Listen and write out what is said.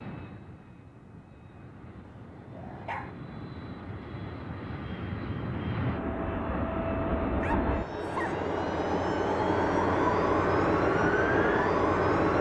(no speech)